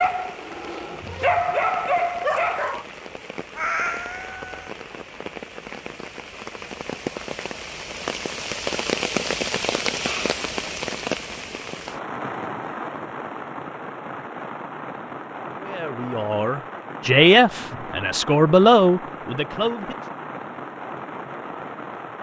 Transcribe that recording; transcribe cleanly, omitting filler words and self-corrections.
We are JF and a score below with the Clove Hitch.